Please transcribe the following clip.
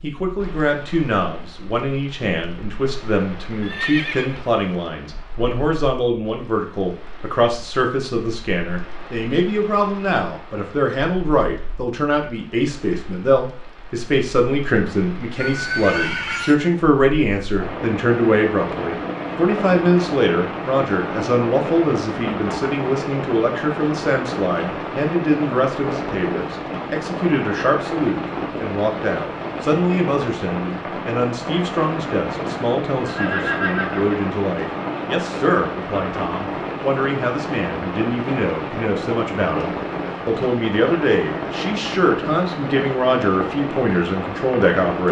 He quickly grabbed 2 knobs, one in each hand, and twisted them to move 2 thin plotting lines, one horizontal and one vertical, across the surface of the scanner. They may be a problem now, but if they're handled right, they'll turn out to be ace spacemen. His face suddenly crimsoned. McKenny spluttered, searching for a ready answer, then turned away abruptly. 45 minutes later, Roger, as unruffled as if he'd been sitting listening to a lecture from the SAM slide, handed in the rest of his papers, executed a sharp salute, and walked out. Suddenly a buzzer sounded, and on Steve Strong's desk a small teleceiver screen glowed into life. "Yes, sir," replied Tom, wondering how this man, who didn't even know, could know so much about him. "Bill told me the other day, she's sure Tom's been giving Roger a few pointers on control deck operation.